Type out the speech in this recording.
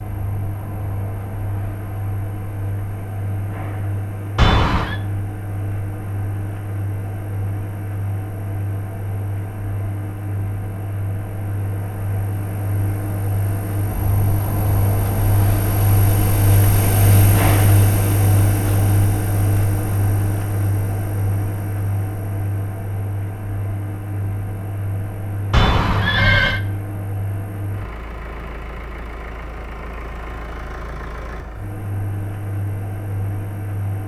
(no speech)